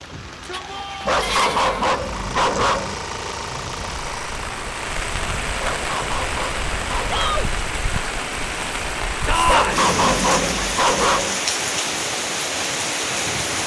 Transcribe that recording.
(no speech)